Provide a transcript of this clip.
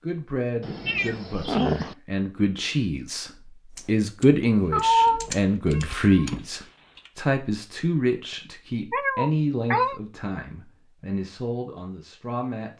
Good bread, good butter, and good cheese is good English and good freeze. Type is too rich to keep any length of time and is sold on the straw mat